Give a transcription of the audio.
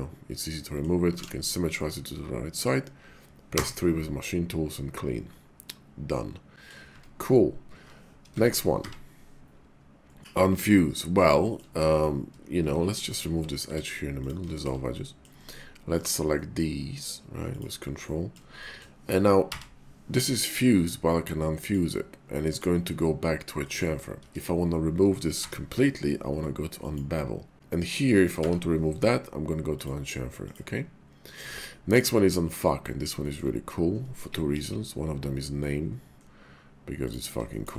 It's easy to remove it. You can symmetrize it to the right side. Press 3 with machine tools and clean. Done. Cool. Next one. Unfuse. Well, you know, let's just remove this edge here in the middle, dissolve edges. Let's select these, right, with control. And now this is fused, but I can unfuse it, and it's going to go back to a chamfer. If I want to remove this completely, I want to go to unbevel. And here, if I want to remove that, I'm going to go to unchamfer, okay? Next one is unfuck, and this one is really cool for 2 reasons. One of them is name, because it's fucking cool.